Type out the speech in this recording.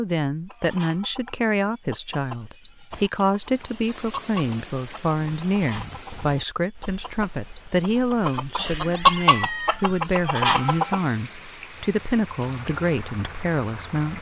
then that none should carry off his child, he caused it to be proclaimed both far and near, by script and trumpet, that he alone should wed the maid who would bear her in his arms to the pinnacle of the great and perilous mountain.